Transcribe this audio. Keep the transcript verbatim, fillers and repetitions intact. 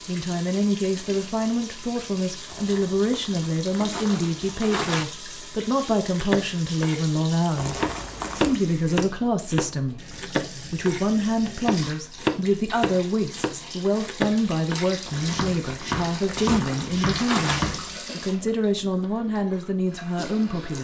In time, in any case, the refinement, thoughtfulness, and deliberation of labour must indeed be paid for, but not by compulsion to labour long hours, simply because of the class system, which with one hand plunders, and with the other wastes the wealth won by the workman's labour, half as genuine independence. A consideration on the one hand of the needs of her own population,